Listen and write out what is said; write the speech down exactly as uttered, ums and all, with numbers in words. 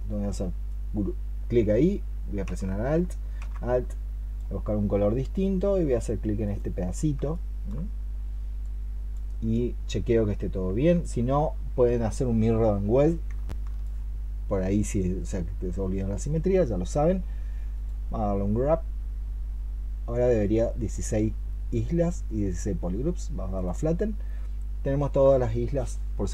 donde hacen clic ahí, voy a presionar Alt, Alt, voy a buscar un color distinto y voy a hacer clic en este pedacito y chequeo que esté todo bien. Si no, pueden hacer un mirror and weld por ahí, si o sea, que se olvidan la simetría, ya lo saben. Vamos a darle un grab. Ahora debería dieciséis islas y dieciséis polygroups. Vamos a darle a flatten. Tenemos todas las islas por